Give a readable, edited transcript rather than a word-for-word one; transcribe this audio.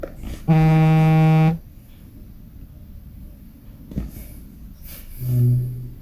(no speech)